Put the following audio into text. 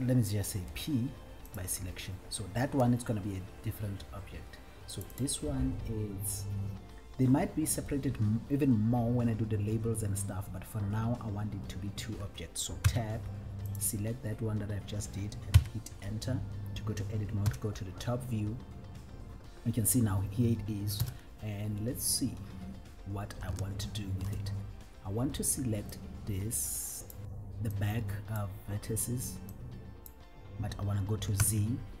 let me just say P by selection. So that one is going to be a different object. So this one is, they might be separated even more when I do the labels and stuff, but for now I want it to be 2 objects. So tab, select that one that I've just did and hit enter to go to edit mode, go to the top view. You can see now here it is, and let's see what I want to do with it. I want to select this, the back of vertices, but I want to go to Z